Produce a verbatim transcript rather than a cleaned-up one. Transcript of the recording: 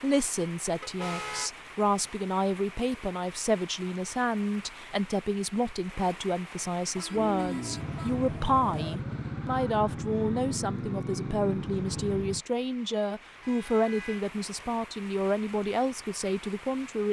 "Listen," said T X, grasping an ivory paper knife savagely in his hand and tapping his blotting pad to emphasize his words. "You're a pie. Might, after all, know something of this apparently mysterious stranger, who, for anything that Missus Partingley or anybody else could say to the contrary,